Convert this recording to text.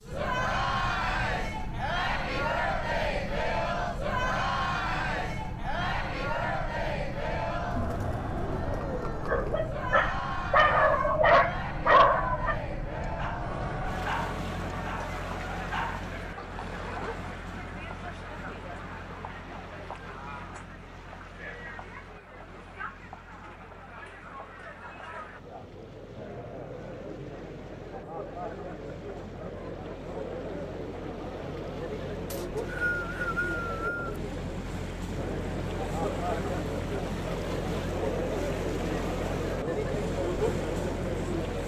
(no speech)